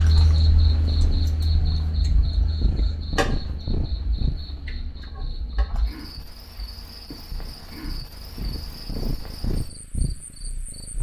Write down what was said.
(no speech)